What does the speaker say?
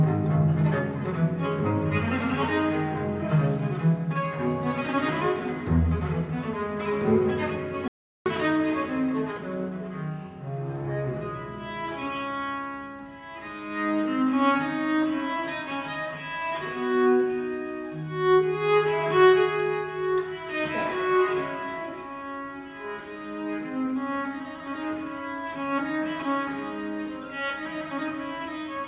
(no speech)